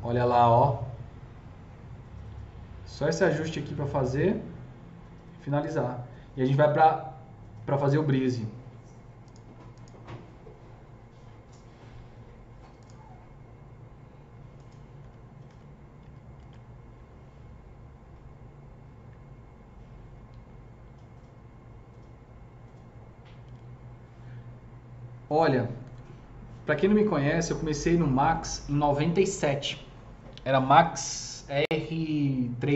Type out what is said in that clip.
Olha lá, ó. Só esse ajuste aqui para fazer, finalizar. E a gente vai para fazer o Breeze. Olha, para quem não me conhece, eu comecei no Max em 97. Era Max R3